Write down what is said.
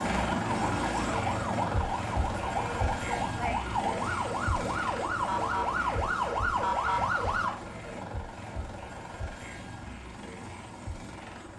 (no speech)